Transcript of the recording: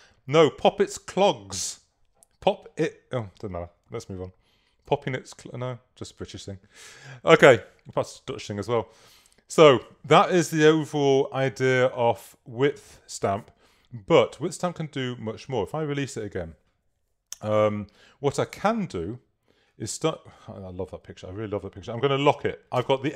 No, Poppet's clogs. Pop it. Oh, doesn't matter. Let's move on. Popping its. No, just British thing. Okay, that's a Dutch thing as well. So that is the overall idea of width stamp. But width stamp can do much more. If I release it again, what I can do is start. I love that picture. I really love that picture. I'm going to lock it. I've got the